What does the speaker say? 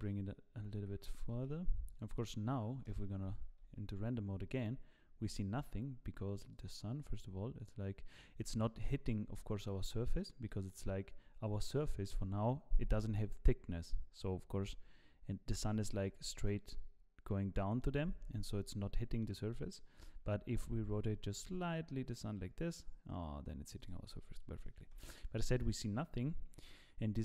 bring it a little bit further. Of course, now if we're gonna into render mode again, we see nothing because the sun, first of all, it's like it's not hitting, of course, our surface, because it's like our surface for now, it doesn't have thickness. So of course, and the sun is like straight going down to them, and so it's not hitting the surface. But if we rotate just slightly the sun like this, then it's hitting our surface perfectly. But I said we see nothing, and this